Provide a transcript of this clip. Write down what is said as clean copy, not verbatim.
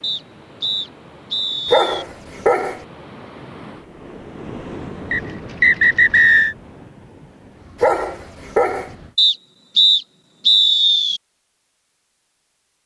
(no speech)